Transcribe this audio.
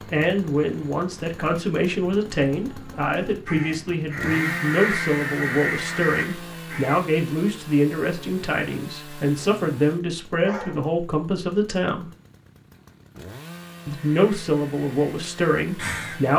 And when once that consummation was attained, I, that previously had breathed no syllable of what was stirring, now gave loose to the interesting tidings, and suffered them to spread through the whole compass of the town. No syllable of what was stirring, now